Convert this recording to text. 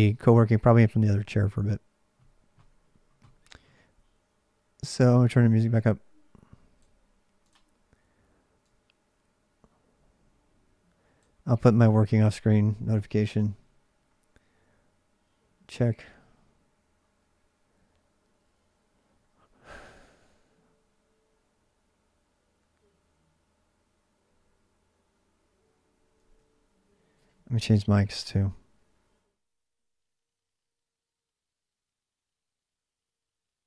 co-working probably from the other chair for a bit. So I'm going to turn the music back up. I'll put my working off screen notification. Check. Let me change mics too.